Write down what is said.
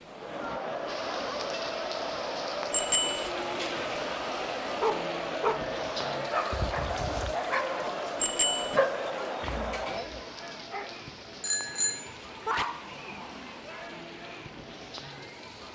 (no speech)